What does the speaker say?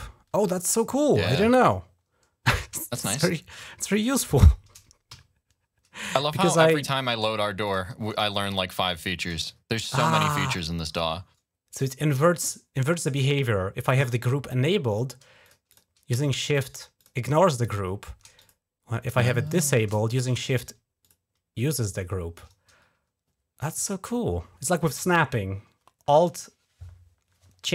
Oh, that's so cool. Yeah. I don't know. That's nice. It's very useful. I love how every time I load our door, I learn like 5 features. There's so many features in this DAW. So it inverts the behavior. If I have the group enabled, using Shift ignores the group. If I have it disabled, using Shift uses the group. That's so cool. It's like with snapping. Alt